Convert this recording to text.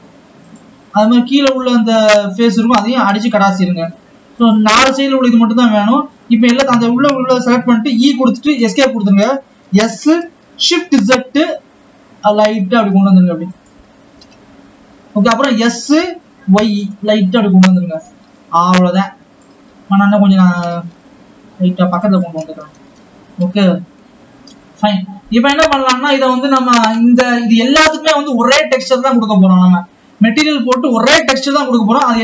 அது மாதிரி கீழே உள்ள அந்த ஃபேஸ் இருக்கும், அதையும் அடிச்சு கடாசிடுங்க. ஸோ 4 சைடில் உள்ள இது மட்டும் தான் வேணும். இப்போ எல்லாம் அந்த உள்ள செலக்ட் பண்ணிட்டு இ கொடுத்துட்டு எஸ்கேப் கொடுத்துருங்க. எஸ் ஷிஃப்ட் Z லைட்டாக அப்படி கொண்டு வந்துருங்க அப்படி. ஓகே, அப்புறம் எஸ் ஒய் லைட்டாக அப்படி கொண்டு வந்துருங்க. அவ்வளோதான். ஆனால் கொஞ்சம் நான் லைட்டாக பக்கத்தில் கொண்டு வந்துடுறேன். Okay fine. இப்போ என்ன பண்ணலாம்னா இதை வந்து நம்ம இது எல்லாத்துக்குமே வந்து ஒரே டெக்ஸ்சர் தான் கொடுக்க போகிறோம். நம்ம மெட்டீரியல் போட்டு ஒரே டெக்ஸ்டர் தான் கொடுக்க போறோம். அது